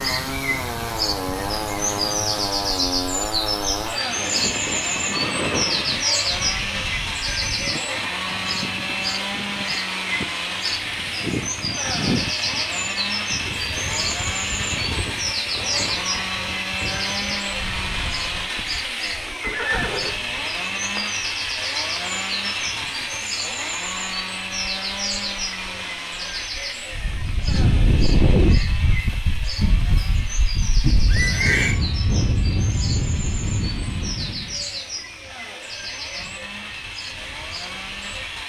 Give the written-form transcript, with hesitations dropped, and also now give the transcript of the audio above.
(no speech)